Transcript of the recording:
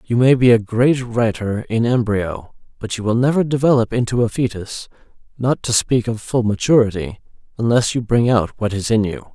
You may be a great writer in embryo, but you will never develop into a fetus, not to speak of full maturity, unless you bring out what is in you.